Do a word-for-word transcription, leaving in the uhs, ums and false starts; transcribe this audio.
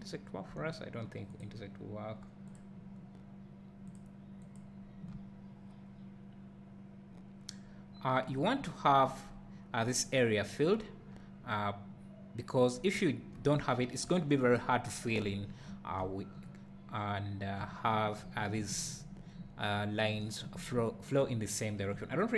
Intersect work for us? I don't think intersect will work. Uh, you want to have uh, this area filled uh, because if you don't have it, it's going to be very hard to fill in uh, with, and uh, have uh, these uh, lines flow, flow in the same direction. I don't really